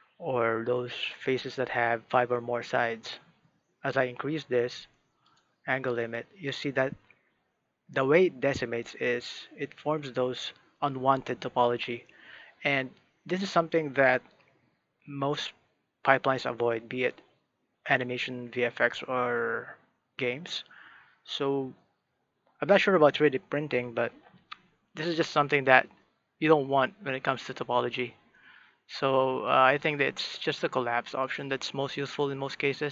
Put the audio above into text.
or those faces that have 5 or more sides. As I increase this angle limit, you see that the way it decimates is it forms those unwanted topology. And this is something that most pipelines avoid, be it animation, VFX, or games. So I'm not sure about 3D printing, but this is just something that you don't want when it comes to topology. So I think that it's just the collapse option that's most useful in most cases.